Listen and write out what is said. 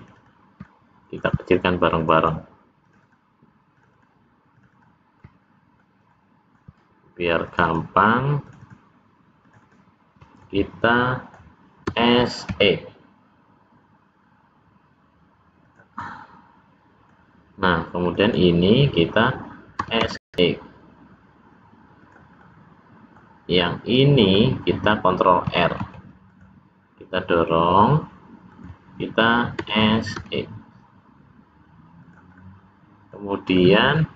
Kita kecilkan bareng-bareng biar gampang. Kita SE. Nah, kemudian ini kita SE. Yang ini kita Ctrl R. Kita dorong, kita SE. Kemudian